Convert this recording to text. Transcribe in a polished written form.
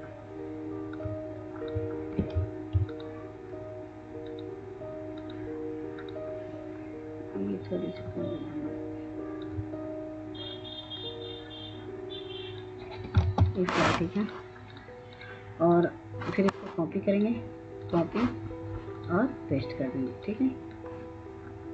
ये थोड़ी सी ठीक है। और फिर इसको कॉपी करेंगे, कॉपी और पेस्ट कर देंगे, ठीक है।